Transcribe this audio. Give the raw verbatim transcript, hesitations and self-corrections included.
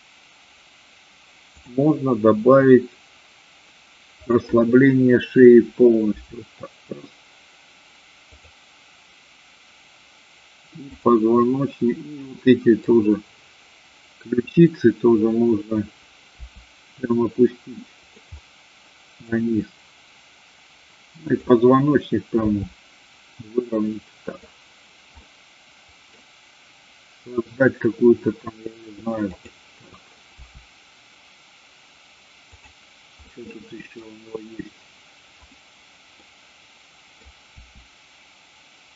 можно добавить расслабление шеи полностью. И позвоночник, и вот эти тоже ключицы тоже можно прям опустить на низ. И позвоночник прям выровнять так. Создать какую-то там, я не знаю, что тут еще у него есть.